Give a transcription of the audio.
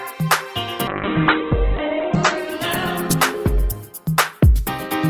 (no speech)